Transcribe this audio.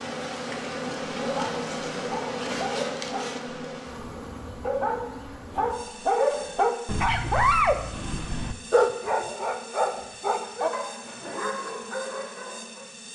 (no speech)